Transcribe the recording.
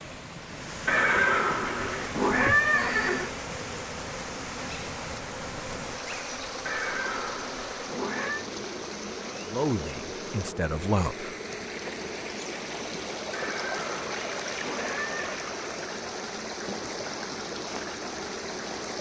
Loathing instead of love.